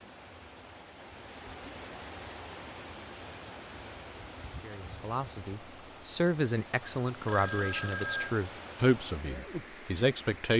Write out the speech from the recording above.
Aristotelian philosophy serve as an excellent corroboration of its truth. Hopes of him. His expectations